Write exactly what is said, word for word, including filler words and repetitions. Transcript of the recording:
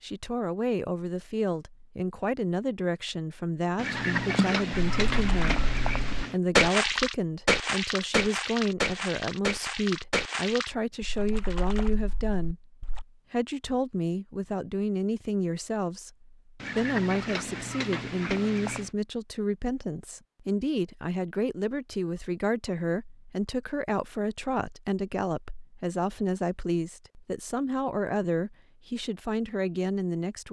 She tore away over the field, in quite another direction from that in which I had been taking her, and the gallop quickened until she was going at her utmost speed. I will try to show you the wrong you have done. Had you told me, without doing anything yourselves, then I might have succeeded in bringing Missus Mitchell to repentance. Indeed, I had great liberty with regard to her, and took her out for a trot and a gallop, as often as I pleased, that somehow or other he should find her again in the next